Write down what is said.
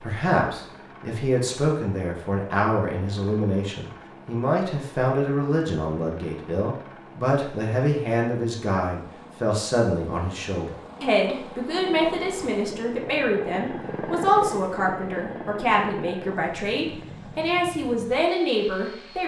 Perhaps, if he had spoken there for an hour in his illumination, he might have founded a religion on Ludgate Hill, but the heavy hand of his guide fell suddenly on his shoulder. Head, the good Methodist minister that buried them, was also a carpenter or cabinet maker by trade, and as he was then a neighbor, they